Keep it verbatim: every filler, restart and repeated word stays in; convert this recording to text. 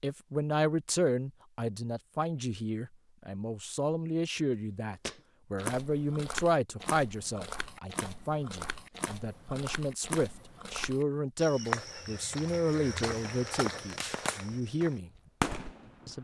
If when I return, I do not find you here, I most solemnly assure you that, wherever you may try to hide yourself, I can find you, and that punishment swift, sure and terrible will sooner or later overtake you. Do you hear me?